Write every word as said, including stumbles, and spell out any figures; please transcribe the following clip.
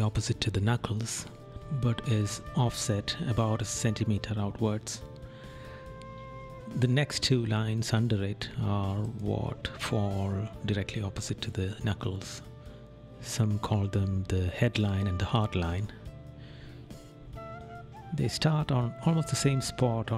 opposite to the knuckles, but is offset about a centimeter outwards. The next two lines under it are what fall directly opposite to the knuckles. Some call them the headline and the heart line. They start on almost the same spot